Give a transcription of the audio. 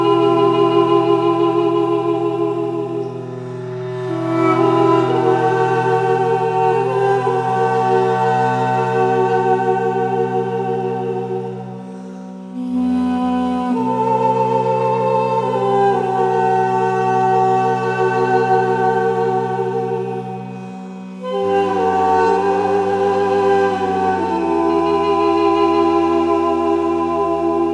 (no speech)